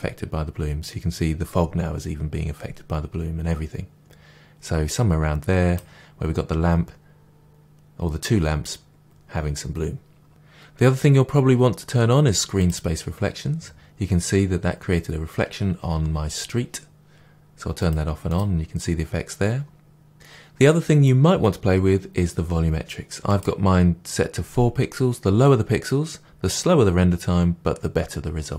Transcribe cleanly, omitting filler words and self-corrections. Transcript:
affected by the bloom. So you can see the fog now is even being affected by the bloom and everything. So somewhere around there, where we've got the lamp, or the two lamps, having some bloom. The other thing you'll probably want to turn on is screen space reflections. You can see that that created a reflection on my street. So I'll turn that off and on, and you can see the effects there. The other thing you might want to play with is the volumetrics. I've got mine set to 4 pixels. The lower the pixels, the slower the render time, but the better the result.